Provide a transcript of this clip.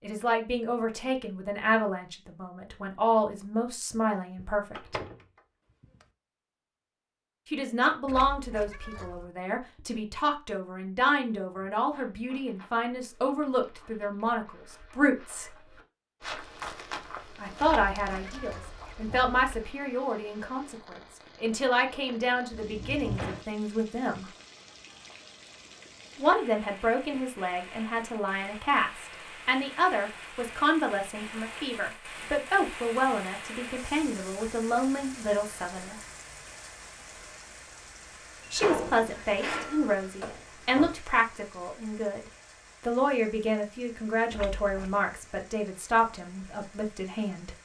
It is like being overtaken with an avalanche at the moment when all is most smiling and perfect. She does not belong to those people over there, to be talked over and dined over and all her beauty and fineness overlooked through their monocles. Brutes! I thought I had ideals, and felt my superiority in consequence, until I came down to the beginnings of things with them. One of them had broken his leg and had to lie in a cast, and the other was convalescing from a fever, but both were well enough to be companionable with the lonely little Southerner. She was pleasant-faced and rosy, and looked practical and good. The lawyer began a few congratulatory remarks, but David stopped him with uplifted hand.